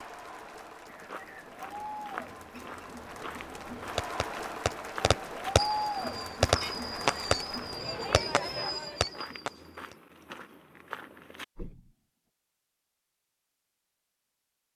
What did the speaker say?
(no speech)